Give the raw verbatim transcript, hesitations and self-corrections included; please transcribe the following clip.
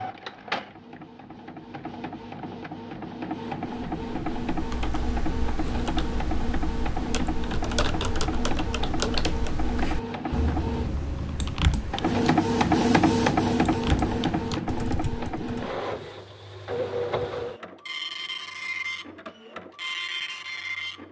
(no speech)